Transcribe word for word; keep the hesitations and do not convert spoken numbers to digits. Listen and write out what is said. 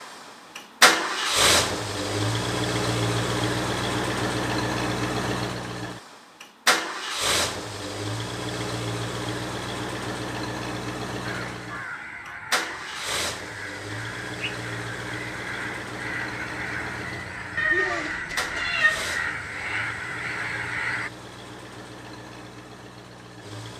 (no speech)